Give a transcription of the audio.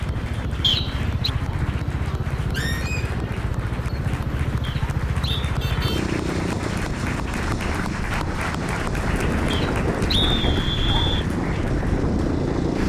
(no speech)